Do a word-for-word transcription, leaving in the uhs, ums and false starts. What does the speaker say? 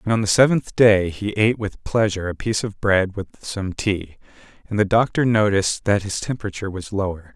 And on the seventh day he ate with pleasure a piece of bread with some tea, and the doctor noticed that his temperature was lower.